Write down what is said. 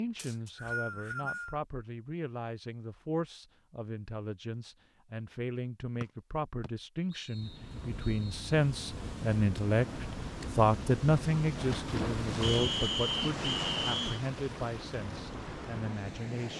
Ancients, however, not properly realizing the force of intelligence and failing to make the proper distinction between sense and intellect, thought that nothing existed in the world but what could be apprehended by sense and imagination.